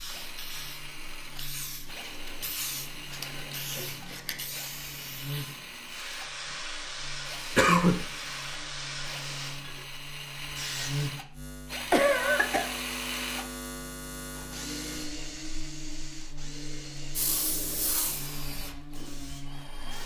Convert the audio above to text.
(no speech)